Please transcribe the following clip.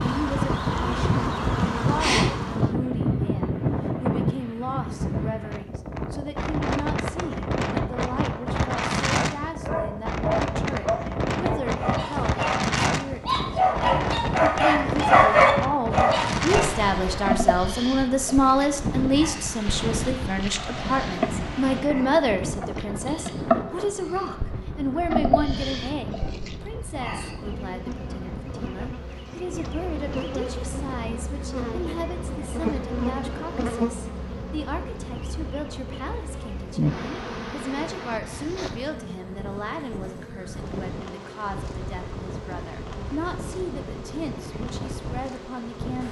He was a patient, quiet, moody man who became lost in reveries, so that he would not see that the light which fell so dazzling in that long turret withered the health of his spirit. Became visible all that we established ourselves in one of the smallest and least sumptuously furnished apartments. "My good mother," said the princess, "what is a rock, and where may one get an egg?" "Princess," replied the pretended Fatima, "it is a bird of prodigious size which inhabits the summit of Mount Caucasus. The architects who built your palace came to check him. His magic art soon revealed to him that Aladdin was a person who had been the cause of the death of his brother. Not see the tints which he spread upon the canvas.